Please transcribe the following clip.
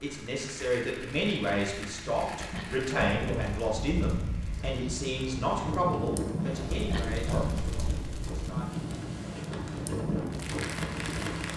It's necessary that many rays be stopped, retained and lost in them, and it seems not probable that any ray